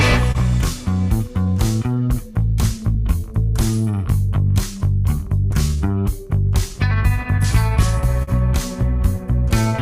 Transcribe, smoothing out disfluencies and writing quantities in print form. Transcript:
(no speech)